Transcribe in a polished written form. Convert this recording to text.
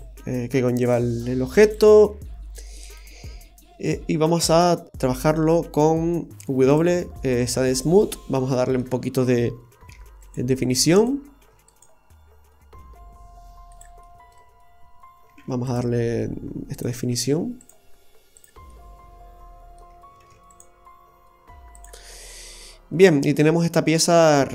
que conlleva el objeto. Y vamos a trabajarlo con Shade Smooth. Vamos a darle un poquito de definición. Vamos a darle esta definición. Bien, y tenemos esta pieza